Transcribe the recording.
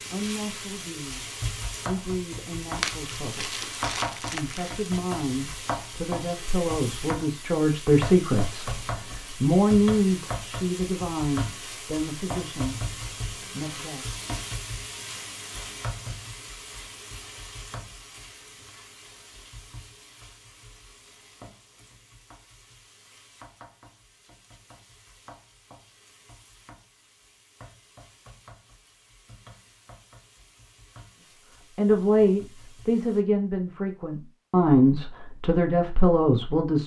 unnatural deeds and breed unnatural trouble. Infected minds to their death pillows will discharge their secrets. More needs she the divine than the physician. Macbeth. And of late, these have again been frequent. Minds to their deaf pillows will